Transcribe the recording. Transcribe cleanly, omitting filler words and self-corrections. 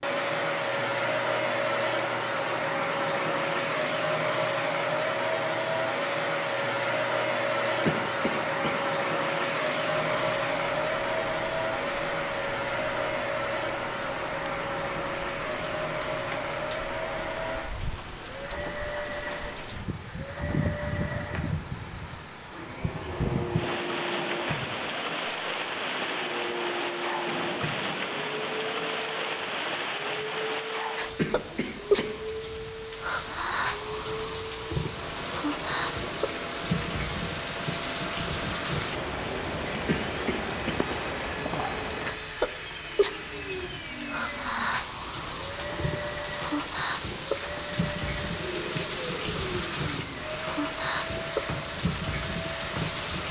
(no speech)